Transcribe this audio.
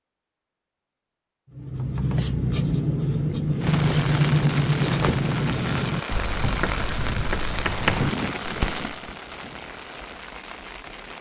(no speech)